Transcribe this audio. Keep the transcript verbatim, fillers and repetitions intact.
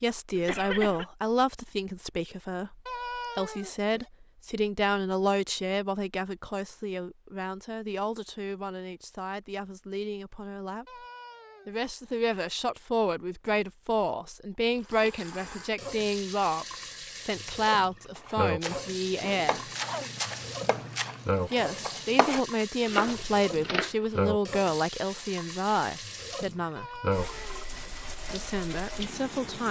"Yes, dears, I will. I love to think and speak of her," Elsie said, sitting down in a low chair while they gathered closely around her, the older two one on each side, the others leaning upon her lap. The rest of the river shot forward with greater force, and being broken by projecting rocks, sent clouds of foam no. into the air. No. "Yes, these are what my dear mother played with when she was a no. little girl like Elsie and Vi," said Mama. No. December, and several times